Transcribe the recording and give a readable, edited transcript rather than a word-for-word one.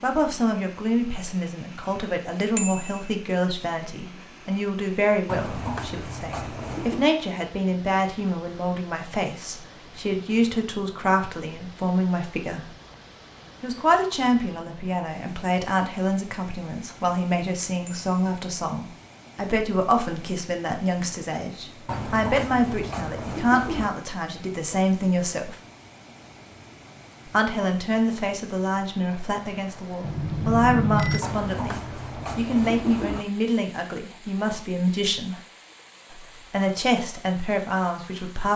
Rub off some of your gloomy pessimism and cultivate a little more healthy girlish vanity, and you will do very well," she would say. If Nature had been in bad humour when moulding my face, she had used her tools craftily in forming my figure. He was quite a champion on the piano, and played Aunt Helen's accompaniments while he made her sing song after song. I bet you were often kissed when that youngster's age. I bet my boots now that you can't count the times you did the same thing yourself. Aunt Helen turned the face of the large mirror flat against the wall, while I remarked despondently, "You can make me only middling ugly, you must be a magician." And the chest and pair of arms which would pass